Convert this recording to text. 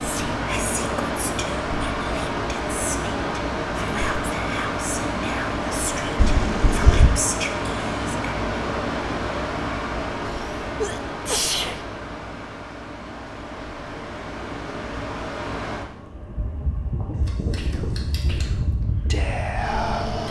(no speech)